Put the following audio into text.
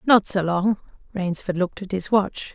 Not so long. Rainsford looked at his watch.